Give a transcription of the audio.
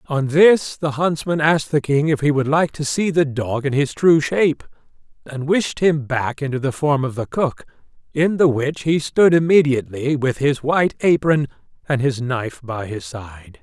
On this the huntsman asked the king if he would like to see the dog in his true shape, and wished him back into the form of the cook, in the which he stood immediately with his white apron and his knife by his side.